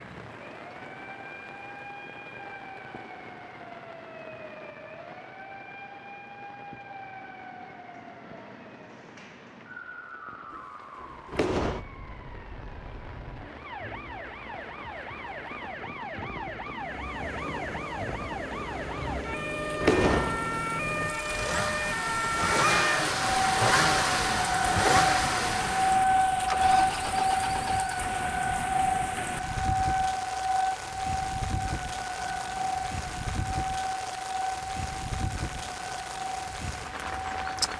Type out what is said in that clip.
(no speech)